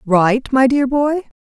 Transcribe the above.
Right, my dear boy?